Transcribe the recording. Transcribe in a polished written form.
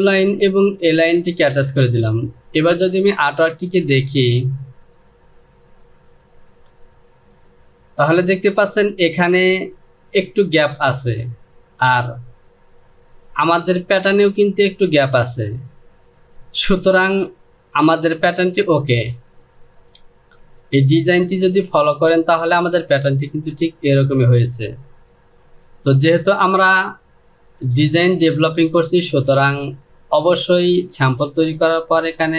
Line এবং এ লাইনটিকে attach করে দিলাম। এবার যদি আমি আর্টওয়ার্কটিকে দেখি তাহলে দেখতে পাচ্ছেন এখানে একটু গ্যাপ আছে, আর আমাদের প্যাটার্নেও কিন্তু একটু গ্যাপ আছে। সুতরাং আমাদের প্যাটার্নটি ওকে। এই ডিজাইনটি যদি ফলো করেন তাহলে আমাদের প্যাটার্নটি কিন্তু ঠিক এরকমই হয়েছে। তো যেহেতু আমরা ডিজাইন ডেভেলপিং করছি, সুতরাং অবশ্যই স্যাম্পল তৈরি করার পর এখানে